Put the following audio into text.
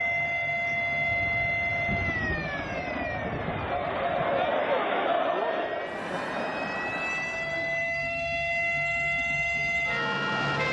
(no speech)